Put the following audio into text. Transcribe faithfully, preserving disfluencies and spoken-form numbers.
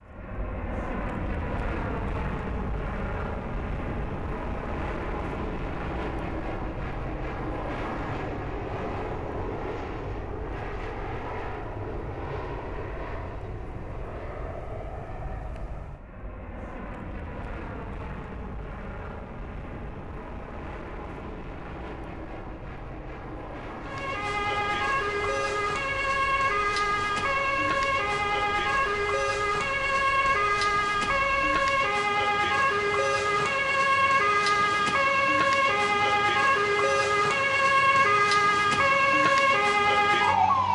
(no speech)